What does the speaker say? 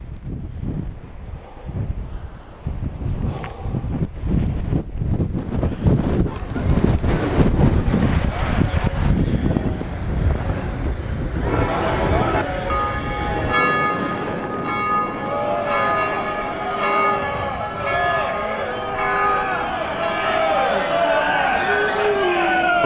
(no speech)